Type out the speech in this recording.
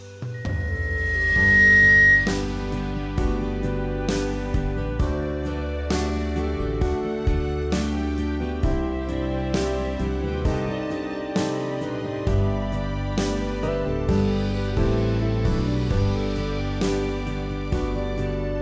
(no speech)